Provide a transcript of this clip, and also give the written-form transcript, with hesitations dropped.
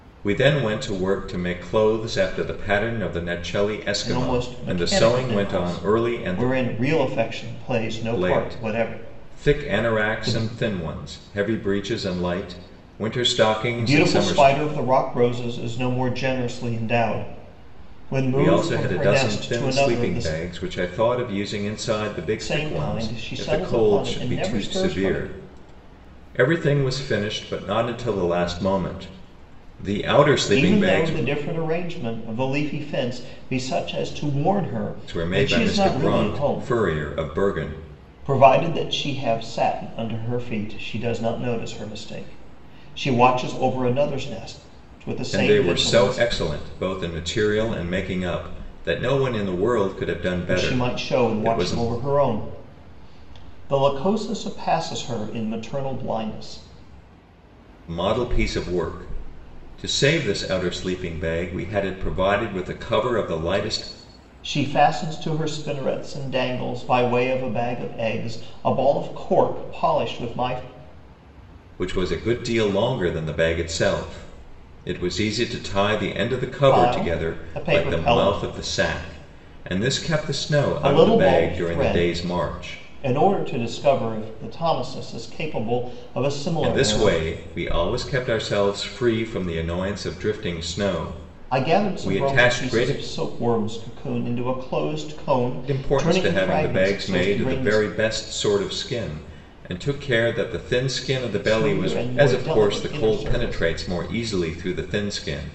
We then went to work to make clothes after the pattern of the Netchelli Eskimo, and the sewing went on early and we're in real affection, plays, no part, whatever. Thick anoraks and thin ones, heavy breeches and light, winter stockings and summer... The beautiful spider of the rock roses is no more generously endowed. When we also had a dozen thin sleeping bags, which I thought of using inside the big thick ones if the cold should be too severe. Everything was finished, but not until the last moment. The outer sleeping bags, even though the different arrangement of the leafy fence be such as to warn her that she is not really at home. Furrier of Bergen. Provided that she have satin under her feet, she does not notice her mistake. She watches over another's nest with the same vigilance. And they were so excellent, both in material and making up, that no one in the world could have done better. She might show and watch them over her own. The Lycosa surpasses her in maternal blindness. Model piece of work. To save this outer sleeping bag, we had it provided with a cover of the lightest. She fastens to her spinnerets and dangles, by way of a bag of eggs, a ball of cork polished with my... which was a good deal longer than the bag itself. It was easy to tie the end of the cover together like the mouth of the sack, and this kept the snow out of the bag during the day's march. In order to discover if the Thomisus is capable of a similar error. In this way, we always kept ourselves free from the annoyance of drifting snow. I gathered some broken pieces of silkworm's cocoon into a closed cone, importance to having the bags made of the very best sort of skin, and took care that the thin skin of the belly was, as of course the cold penetrates more easily through the thin skin.